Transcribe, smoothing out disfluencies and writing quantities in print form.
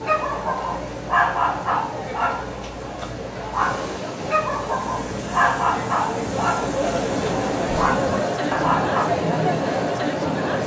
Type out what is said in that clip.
(no speech)